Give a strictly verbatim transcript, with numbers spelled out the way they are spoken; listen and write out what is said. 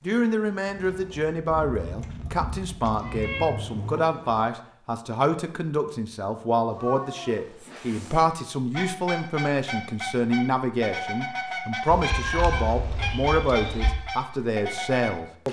During the remainder of the journey by rail, Captain Smart gave Bob some good advice as to how to conduct himself while aboard the ship. He imparted some useful information concerning navigation and promised to show Bob more about it after they had sailed.